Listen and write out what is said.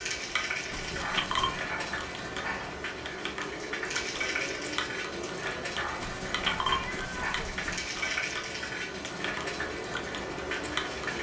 (no speech)